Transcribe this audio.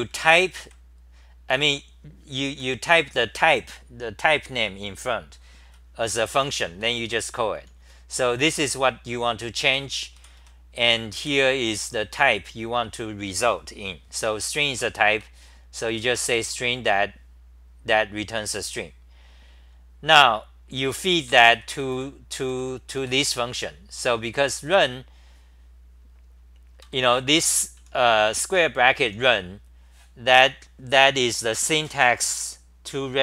type, I mean, you type the type name in front as a function, then you just call it. So this is what you want to change, and here is the type you want to result in. So string is a type, so you just say string that returns a string. Now you feed that to this function. So because run, you know, this square bracket run, that is the syntax to